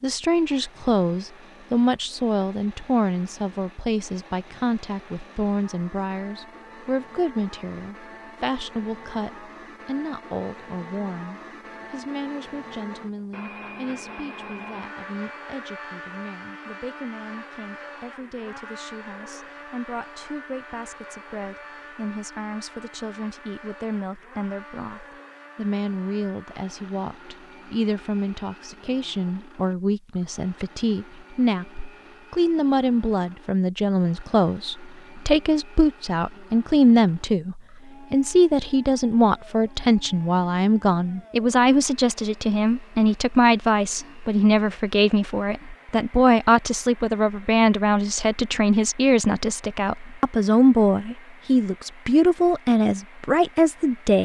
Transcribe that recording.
The stranger's clothes, though much soiled and torn in several places by contact with thorns and briars, were of good material, fashionable cut, and not old or worn. His manners were gentlemanly, and his speech was that of an educated man. The baker man came every day to the shoe house, and brought 2 great baskets of bread in his arms for the children to eat with their milk and their broth. The man reeled as he walked, either from intoxication or weakness and fatigue. Nap, clean the mud and blood from the gentleman's clothes. Take his boots out and clean them too, and see that he doesn't want for attention while I am gone. It was I who suggested it to him, and he took my advice, but he never forgave me for it. That boy ought to sleep with a rubber band around his head to train his ears not to stick out. Papa's own boy. He looks beautiful and as bright as the day.